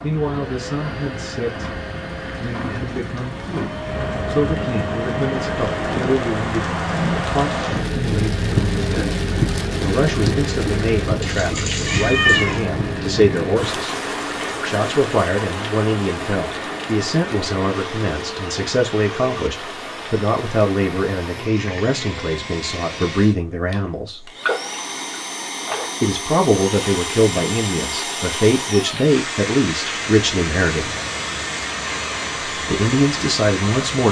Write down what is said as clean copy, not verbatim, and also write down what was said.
Meanwhile, the sun had set and it had become cool. So the king, with the women's help, gathered around the hot and laid on the bed. A rush was instantly made by the trappers, rifles in hand, to save their horses. Shots were fired and one Indian fell. The ascent was, however, commenced and successfully accomplished, but not without labor and an occasional resting place being sought for breathing their animals. It is probable that they were killed by Indians, a fate which they, at least, richly merited. The Indians decided once more